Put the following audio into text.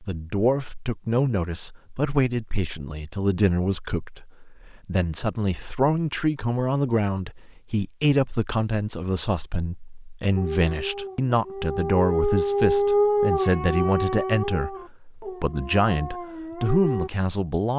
The dwarf took no notice, but waited patiently till the dinner was cooked. Then suddenly throwing Treecomber on the ground, he ate up the contents of the saucepan and vanished. He knocked at the door with his fist and said that he wanted to enter, but the giant, to whom the castle belonged,